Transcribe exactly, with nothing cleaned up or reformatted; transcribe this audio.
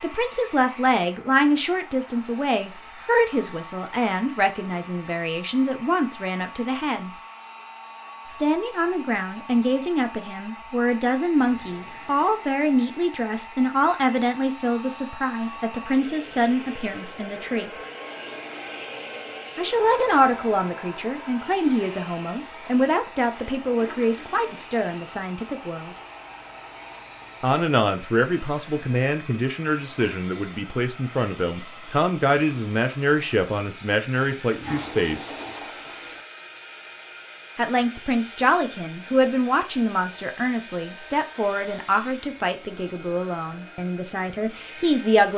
The prince's left leg, lying a short distance away, heard his whistle and, recognizing the variations, at once ran up to the head. Standing on the ground and gazing up at him were a dozen monkeys, all very neatly dressed and all evidently filled with surprise at the prince's sudden appearance in the tree. I shall write an article on the creature and claim he is a homo, and without doubt the paper will create quite a stir in the scientific world. On and on, through every possible command, condition, or decision that would be placed in front of him, Tom guided his imaginary ship on its imaginary flight through space. At length Prince Jollykin, who had been watching the monster earnestly, stepped forward and offered to fight the Gigaboo alone. And beside her, "He's the ugly